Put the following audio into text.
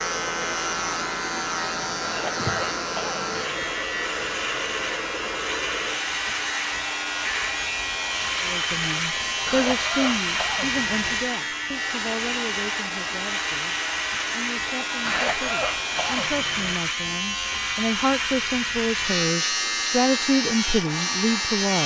They will sting you, even unto death. Priests have already awakened her gratitude, and your suffering for pity. And trust me, my friend, in a heart so sensible as hers, gratitude and pity lead to love.